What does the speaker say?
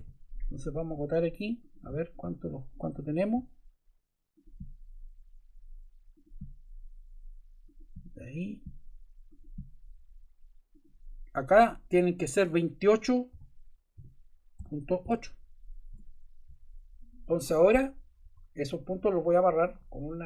Entonces vamos a votar aquí a ver cuánto tenemos. De ahí. Acá tienen que ser 28.8. Entonces ahora esos puntos los voy a barrar con una